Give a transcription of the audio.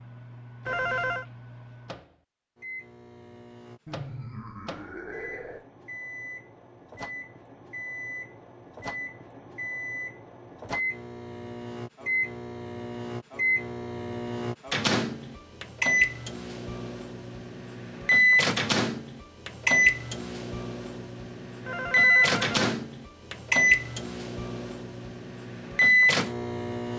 (no speech)